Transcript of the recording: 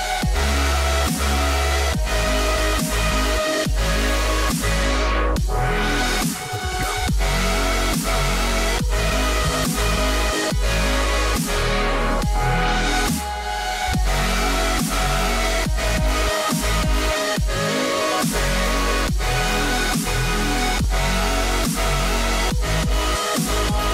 (no speech)